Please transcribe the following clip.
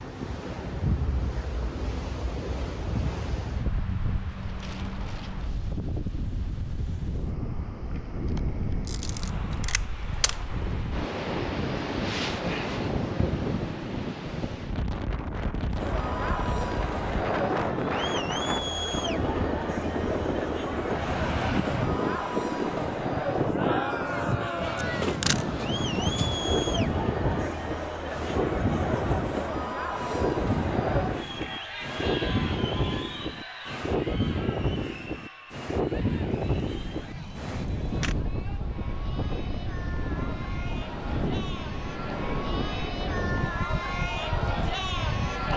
(no speech)